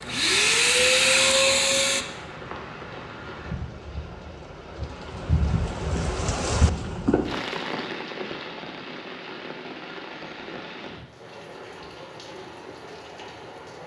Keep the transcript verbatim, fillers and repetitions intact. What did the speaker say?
(no speech)